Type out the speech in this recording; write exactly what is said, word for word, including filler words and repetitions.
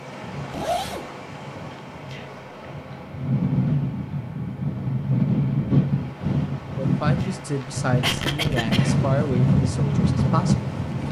What Padres did besides sending gangs as far away from the soldiers as possible.